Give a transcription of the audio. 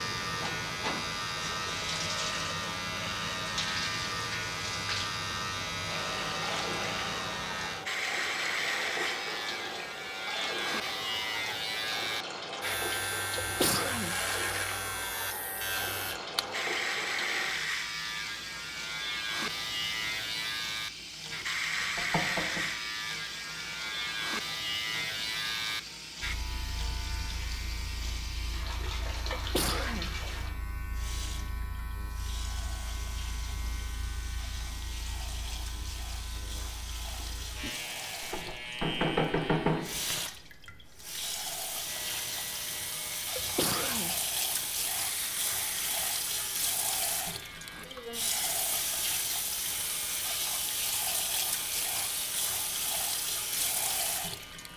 (no speech)